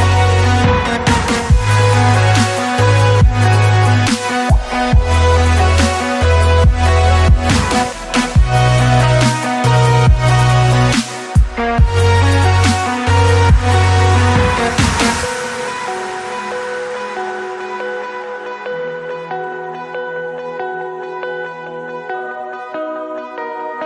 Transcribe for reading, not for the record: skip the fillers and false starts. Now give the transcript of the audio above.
(no speech)